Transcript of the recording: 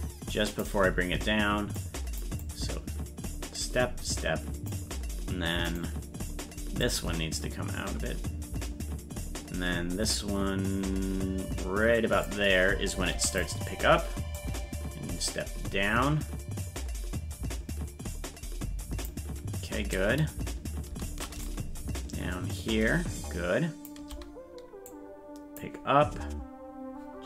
just before I bring it down. So step, step, and then this one needs to come out a bit. And then this one right about there is when it starts to pick up. And step down. Okay, good. Down here, good. Pick up.